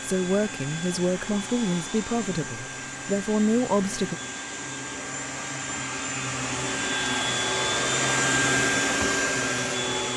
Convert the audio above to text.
So working his work must always be profitable. Therefore no obstacle.